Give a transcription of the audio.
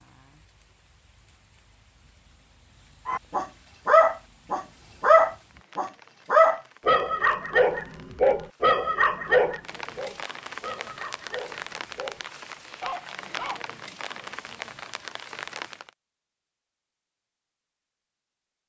(no speech)